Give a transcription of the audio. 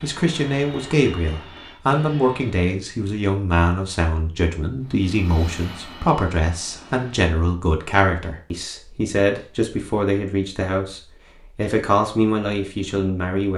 His Christian name was Gabriel, and on working days he was a young man of sound judgment, easy motions, proper dress, and general good character. He said, just before they had reached the house, "If it costs me my life, you shall marry well."